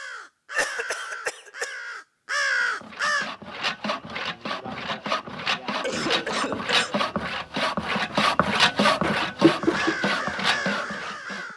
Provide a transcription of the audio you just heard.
(no speech)